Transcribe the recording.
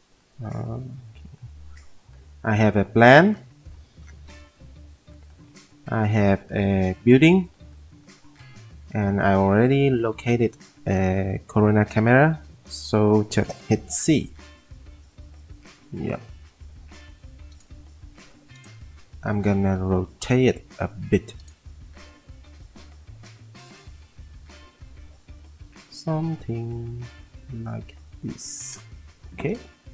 I have a plan. I have a building, and I already located a corona camera, so just hit C. Yep. I'm gonna rotate it a bit. Something like this. Okay.